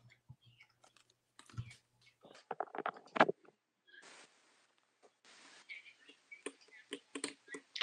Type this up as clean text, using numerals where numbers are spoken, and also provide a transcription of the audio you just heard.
(no speech)